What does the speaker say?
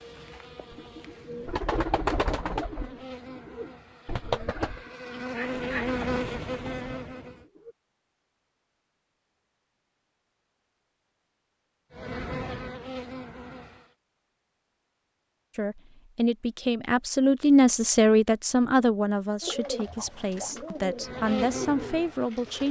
And it became absolutely necessary that some other one of us should take his place, that unless some favorable change